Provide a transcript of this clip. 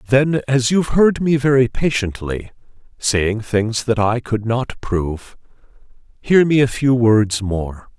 Then, as you've heard me very patiently, saying things that I could not prove, hear me a few words more.